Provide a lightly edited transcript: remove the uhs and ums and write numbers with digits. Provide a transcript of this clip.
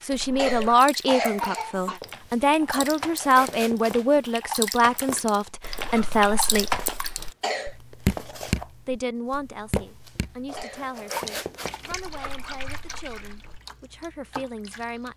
So she made a large acorn cup-full, and then cuddled herself in where the wood looked so black and soft, and fell asleep. They didn't want Elsie, and used to tell her to run away and play with the children, which hurt her feelings very much.